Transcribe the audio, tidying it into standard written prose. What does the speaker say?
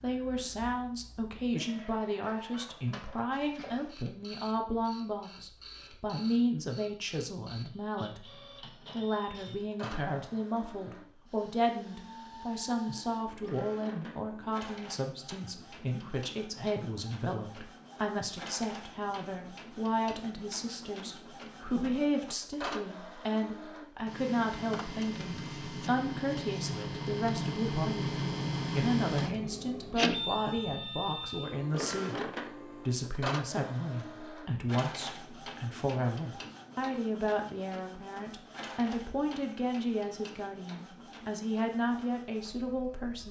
They were sounds occasioned by the artist in prying open the oblong box by means of a chisel and mallet, the latter being apparently muffled or deadened by some soft woolen or cotton substance in which its head was enveloped. I must except, however, Wyatt and his sisters, who behaved stiffly, and, I could not help thinking, uncourteously to the rest of the party. In another instant both body and box were in the sea, disappearing suddenly, at once and forever. About the heir apparent, and appointed Genji as his guardian, as he had not yet a suitable person